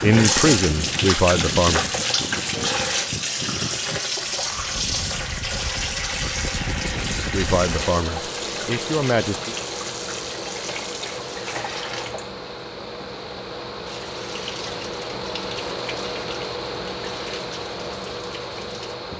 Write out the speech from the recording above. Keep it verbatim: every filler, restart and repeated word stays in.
In prison, replied the farmer. Replied the farmer, if your majesty...